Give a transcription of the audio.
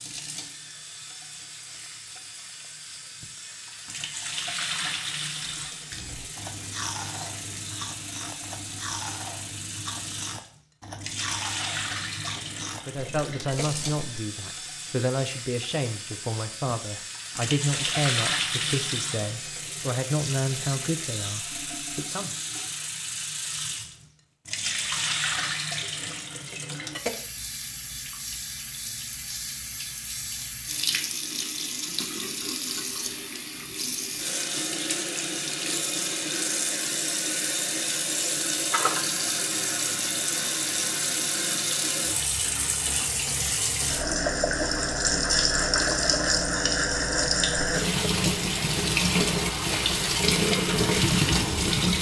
But I felt that I must not do that, for then I should be ashamed before my father. I did not care much for kisses then, for I had not learned how good they are, but some.